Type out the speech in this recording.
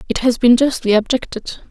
It has been justly objected